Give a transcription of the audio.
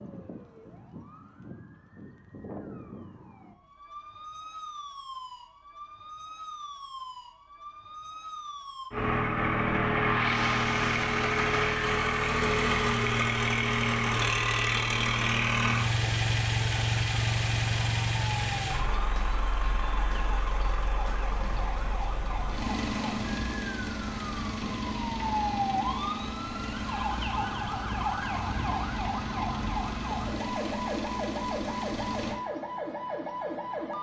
(no speech)